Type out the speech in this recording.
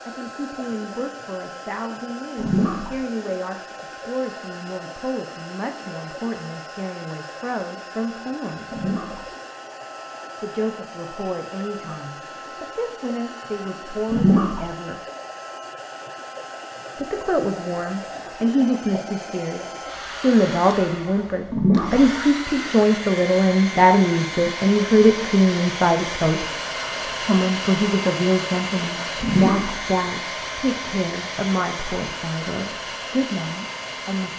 I've been teaching you work for 1,000 years, and scaring away our explorers from the North Pole is much more important than scaring away crows from corn. The Josephs were poor at any time, but this winter they were poorer than ever. But the coat was warm, and he dismissed his fears. Soon the doll baby whimpered, but he creaked his joints a little, and that amused it, and he heard it cooing inside his coat. Someone, for he was a real gentleman, now, Dad, take care of my poor Fido. Good night, and